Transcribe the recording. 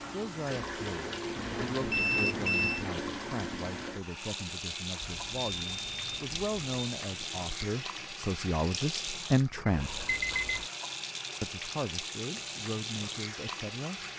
Still dry up here. The local programming account of Frank White for the second edition of this volume was well known as author, sociologist, and tramp, such as harvesters, road makers, etc.,